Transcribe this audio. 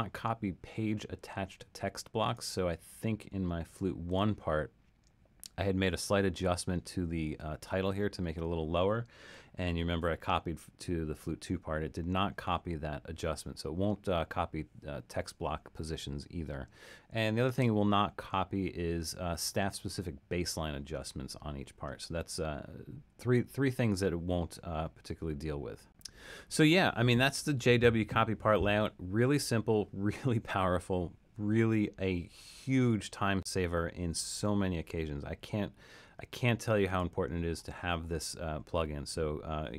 copy page attached text blocks, so I think in my Flute 1 part I had made a slight adjustment to the title here to make it a little lower, and you remember I copied to the Flute 2 part. It did not copy that adjustment, so it won't copy text block positions either. And the other thing it will not copy is staff-specific baseline adjustments on each part. So that's three things that it won't particularly deal with. So yeah, I mean, that's the JW copy part layout. Really simple, really powerful, really a huge time saver in so many occasions. I can't tell you how important it is to have this plugin. So